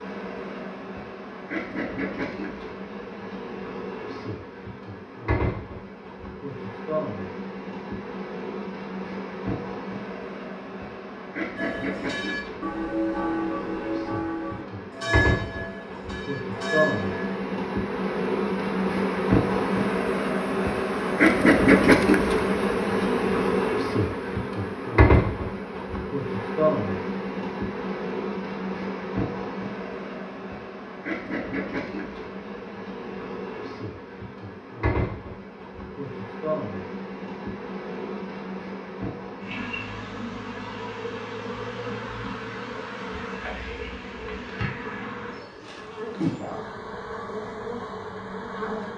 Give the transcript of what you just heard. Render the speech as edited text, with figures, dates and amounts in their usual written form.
(no speech)